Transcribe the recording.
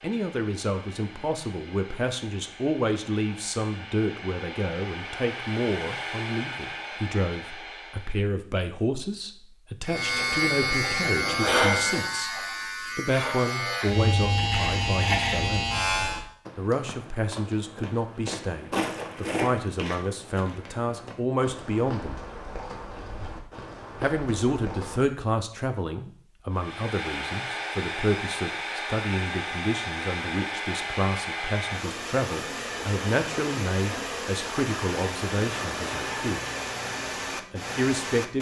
Any other result is impossible where passengers always leave some dirt where they go and take more on leaving. He drove a pair of bay horses attached to an open carriage with 2 seats, the back one always occupied by his valet. The rush of passengers could not be stayed. The fighters among us found the task almost beyond them. Having resorted to third-class travelling, among other reasons, for the purpose of studying the conditions under which this class of passengers travel, I have naturally made as critical observations as I could, and irrespective